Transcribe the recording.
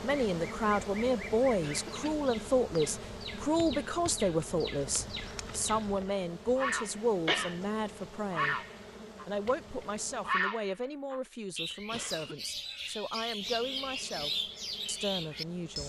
Many in the crowd were mere boys, cruel and thoughtless. Cruel because they were thoughtless. Some were men, gaunt as wolves and mad for prey. And I won't put myself in the way of any more refusals from my servants, so I am going myself, sterner than usual.